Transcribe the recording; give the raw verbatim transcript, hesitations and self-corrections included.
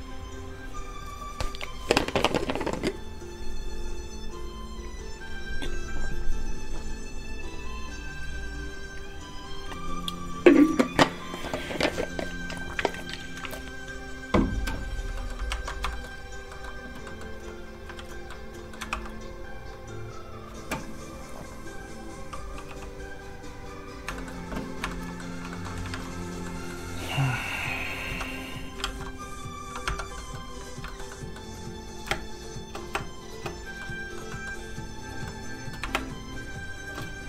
(no speech)